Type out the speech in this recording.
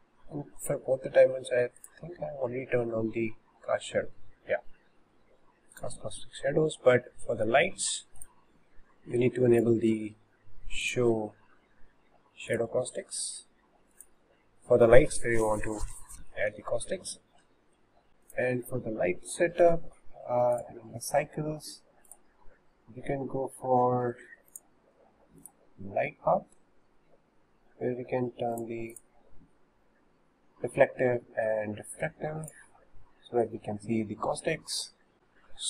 for both the diamonds. I think I only turned on the cast shadow. Yeah, cast caustic shadows. But for the lights, you need to enable the show shadow caustics. For the lights, there you want to add the caustics. And for the light setup, in the cycles, you can go for light path, where we can turn the reflective and refractive so that we can see the caustics.